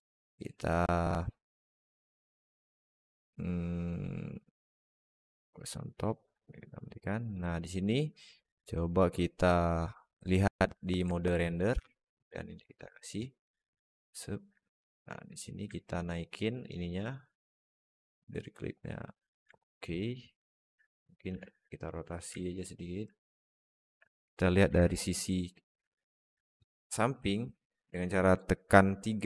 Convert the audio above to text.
Kita press on top, kita matikan. Nah, di sini coba kita lihat di mode render dan ini kita kasih sub. Nah, di sini kita naikin ininya dari klipnya. Oke. Mungkin kita rotasi aja sedikit. Kita lihat dari sisi samping dengan cara tekan 3